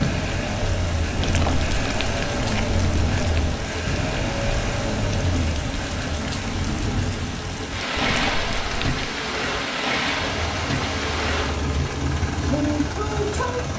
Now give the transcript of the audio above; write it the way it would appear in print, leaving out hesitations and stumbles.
(no speech)